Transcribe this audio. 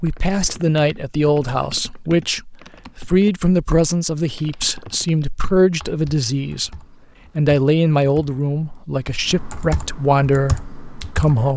We passed the night at the old house, which, freed from the presence of the Heaps, seemed purged of a disease, and I lay in my old room like a shipwrecked wanderer come home.